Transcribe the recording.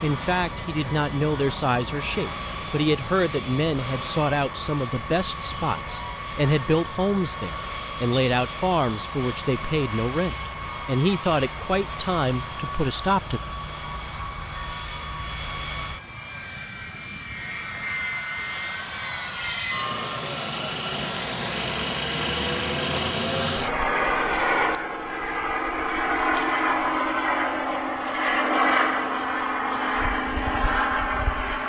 In fact, he did not know their size or shape, but he had heard that men had sought out some of the best spots and had built homes there and laid out farms for which they paid no rent, and he thought it quite time to put a stop to them.